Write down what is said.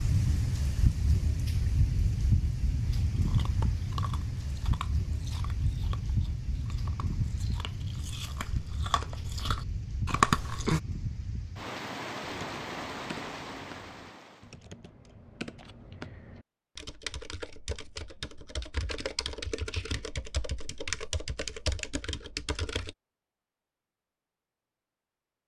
(no speech)